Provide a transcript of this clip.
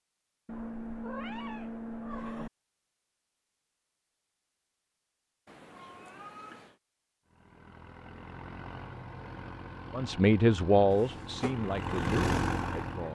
Once made his walls seem like the moon.